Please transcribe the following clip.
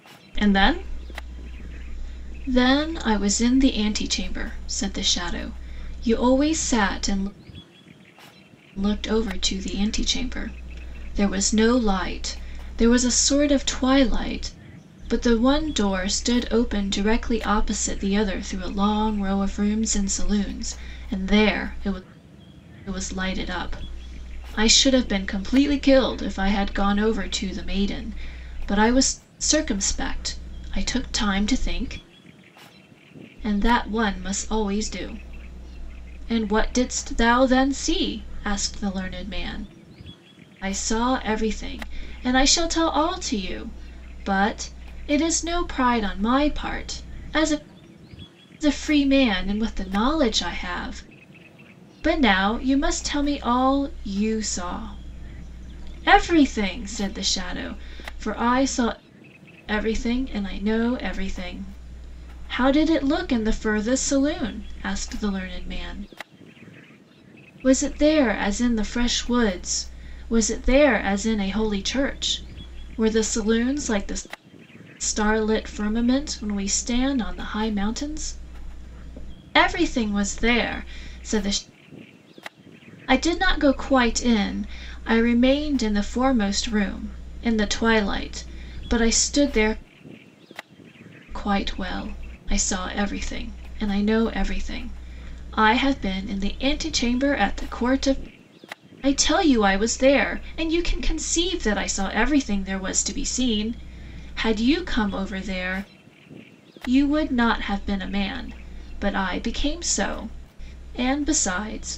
And then? Then I was in the antechamber, said the shadow. You always sat and looked over to the antechamber. There was no light. There was a sort of twilight, but the one door stood open directly opposite the other through a long row of rooms and saloons, and there it was lighted up. I should have been completely killed if I had gone over to the maiden, but I was circumspect. I took time to think, and that one must always do. And what didst thou then see? Asked the learned man. I saw everything, and I shall tell all to you, but it is no pride on my part, as a free man and with the knowledge I have. But now you must tell me all you saw. Everything, said the shadow, for I saw everything and I know everything. How did it look in the furthest saloon? Asked the learned man. Was it there as in the fresh woods? Was it there as in a holy church? Were the saloons like the starlit firmament when we stand on the high mountains? Everything was there, said the I did not go quite in. I remained in the foremost room, in the twilight, but I stood there quite well. I saw everything, and I know everything. I have been in the antechamber at the court of... I tell you I was there, and you can conceive that I saw everything there was to be seen. Had you come over there, you would not have been a man, but I became so. And besides,